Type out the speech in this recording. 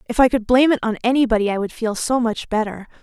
If I could blame it on anybody, I would feel so much better.